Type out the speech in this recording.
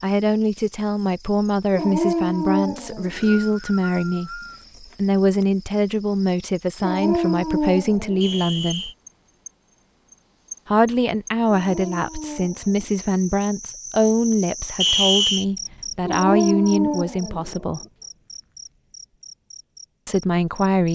I had only to tell my poor mother of Mrs. Van Brandt's refusal to marry me, and there was an intelligible motive assigned for my proposing to leave London. Hardly an hour had elapsed since Mrs. Van Brandt's own lips had told me that our union was impossible. I answered my inquiries